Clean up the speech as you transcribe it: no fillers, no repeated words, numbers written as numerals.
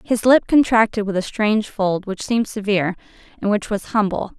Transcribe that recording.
His lip contracted with a strange fold which seemed severe, and which was humble.